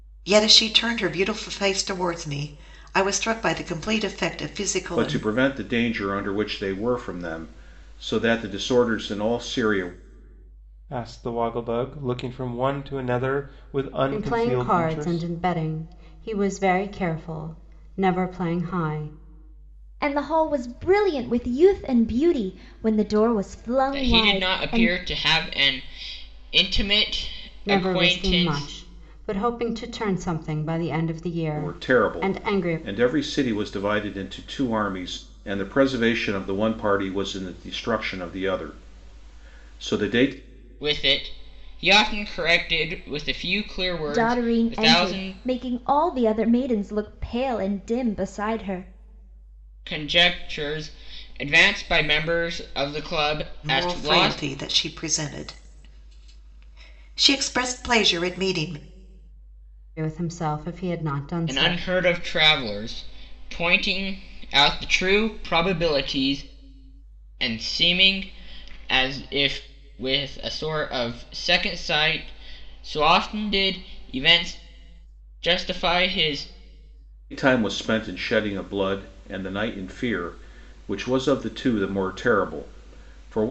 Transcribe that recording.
Yet as she turned her beautiful face towards me, I was struck by the complete effect of physical... But to prevent the danger under which they were from them, so that the disorders in all Syria... asked the Woggle Bug, looking from one to another with unconcealed interest. In playing cards and in betting, he was very careful, never playing high. And the hall was brilliant with youth and beauty when the door was flung wide. He did not appear to have an intimate never risking much, but hoping to turn something by the end of the year. Were terrible and angry. And every city was divided into 2 armies, and the preservation of the one party was in the destruction of the other. So the date... With it, he often corrected with a few clear words. Dotterine entered, making all the other maidens look pale and dim beside her. Conjectures advanced by members of the club as to frailty that she presented. She expressed pleasure at meeting me with himself if he had not done so. And unheard of travelers, pointing out the true probabilities and seeming as if with a sort of second sight, so often did events justify his... Time was spent in shedding of blood, and the night in fear, which was of the 2 the more terrible.